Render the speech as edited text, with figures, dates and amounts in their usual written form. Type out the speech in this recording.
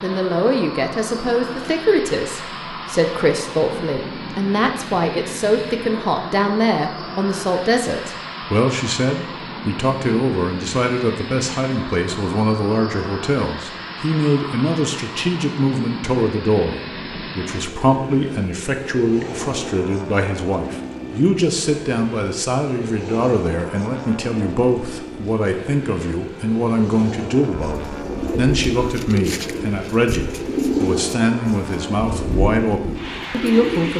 Then the lower you get, I suppose, the thicker it is, said Chris thoughtfully. And that's why it's so thick and hot down there on the salt desert. Well, she said, we talked it over and decided that the best hiding place was one of the larger hotels. He made another strategic movement toward the door, which was promptly and effectually frustrated by his wife. You just sit down by the side of your daughter there and let me tell you both what I think of you and what I'm going to do about it. Then she looked at me and at Reggie, who was standing with his mouth wide open. You'd be looking for